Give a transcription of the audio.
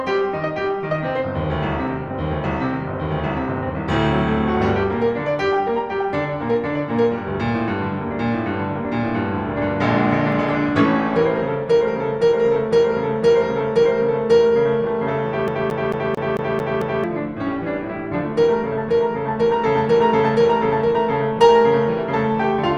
(no speech)